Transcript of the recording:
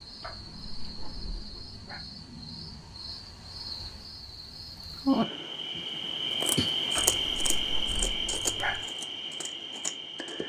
(no speech)